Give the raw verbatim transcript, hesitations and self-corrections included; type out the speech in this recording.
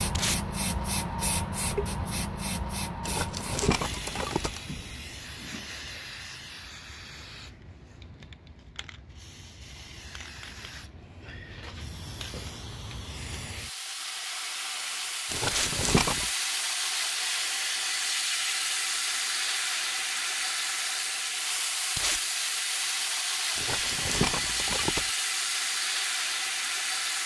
(no speech)